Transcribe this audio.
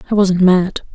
I wasn't mad.